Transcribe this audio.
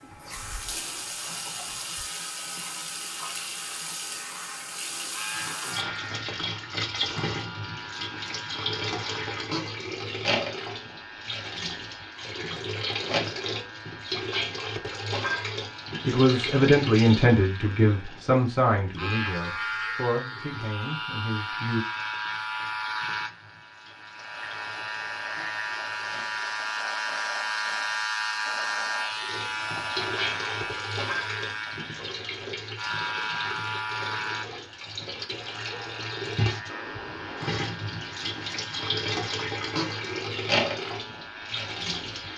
It was evidently intended to give some sign to the Negro, for Tig Hayne, in his youth,